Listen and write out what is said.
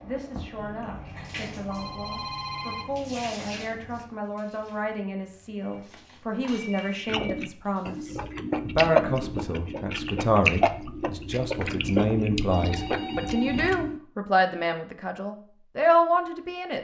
This is sure enough, said Sir Launcelot, for full well I dare trust my lord's own writing and his seal, for he was never ashamed of his promise. Barrack Hospital at Scutari is just what its name implies. What can you do? Replied the man with the cudgel. They all wanted to be in it.